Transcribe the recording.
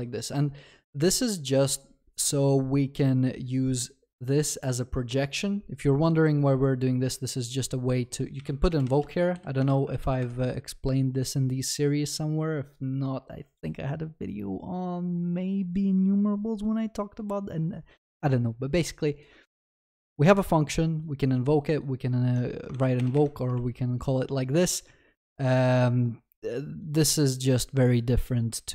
like this. And this is just so we can use this as a projection. If you're wondering why we're doing this, this is just a way to, you can put invoke here. I don't know if I've explained this in these series somewhere. If not, I think I had a video on maybe enumerables when I talked about, and I don't know, but basically we have a function, we can invoke it, we can write invoke, or we can call it like this. This is just very different